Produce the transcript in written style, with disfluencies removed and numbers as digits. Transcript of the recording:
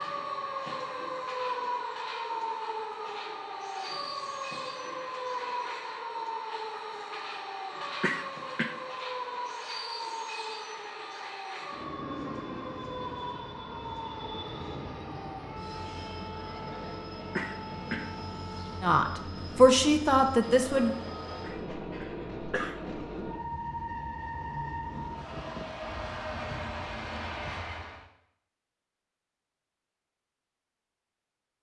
Not, for she thought that this would